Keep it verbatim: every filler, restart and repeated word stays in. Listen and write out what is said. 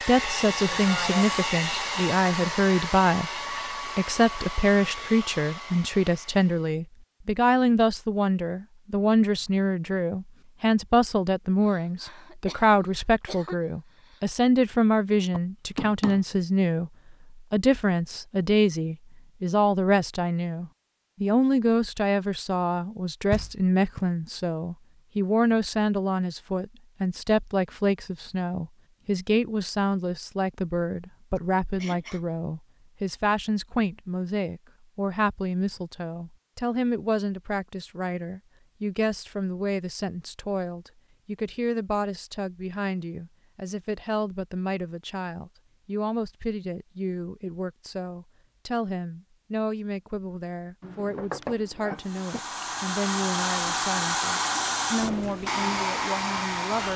Death sets a thing significant, the eye had hurried by. Accept a perished creature, and treat us tenderly. Beguiling thus the wonder, the wondrous nearer drew. Hands bustled at the moorings, the crowd respectful grew. Ascended from our vision to countenances new. A difference, a daisy, is all the rest I knew. The only ghost I ever saw was dressed in Mechlin so. He wore no sandal on his foot, and stepped like flakes of snow. His gait was soundless like the bird, but rapid like the roe. His fashions quaint, mosaic, or haply mistletoe. Tell him it wasn't a practised writer. You guessed from the way the sentence toiled. You could hear the bodice tug behind you, as if it held but the might of a child. You almost pitied it, you, it worked so. Tell him, no, you may quibble there, for it would split his heart to know it, and then you and I were silenced. No more be angry at your having a lover.